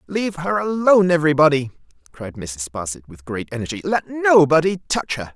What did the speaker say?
"Leave her alone, everybody!" cried Mrs. Sparsit with great energy. "Let nobody touch her!"